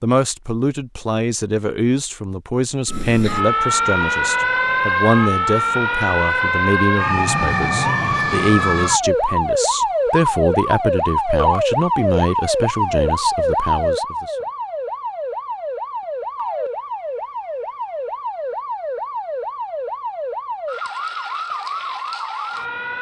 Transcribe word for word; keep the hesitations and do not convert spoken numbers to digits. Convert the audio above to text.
The most polluted plays that ever oozed from the poisonous pen of the leprous dramatist had won their deathful power through the medium of newspapers. The evil is stupendous. Therefore, the appetitive power should not be made a special genus of the powers of the soul.